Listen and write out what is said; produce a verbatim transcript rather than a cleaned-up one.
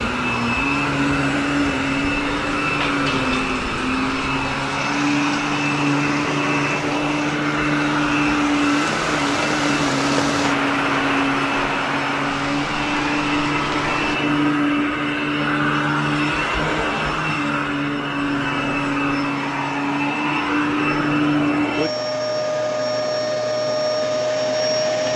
(no speech)